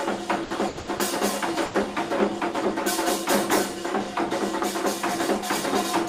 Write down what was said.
(no speech)